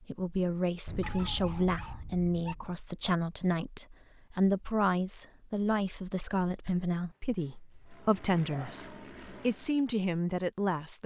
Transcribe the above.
It will be a race between Chauvelin and me across the Channel tonight. And the prize, the life of the Scarlet Pimpernel. Pity, of tenderness. It seemed to him that at last